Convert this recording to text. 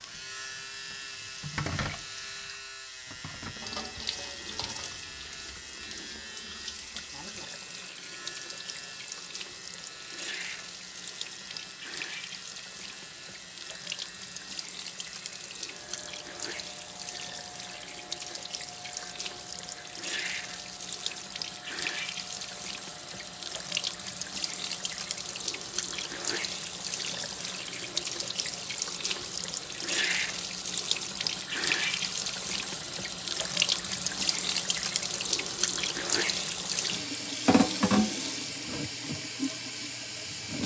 (no speech)